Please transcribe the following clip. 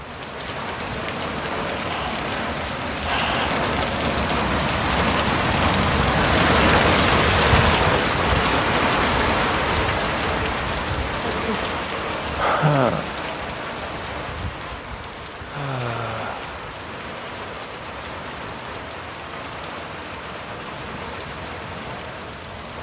(no speech)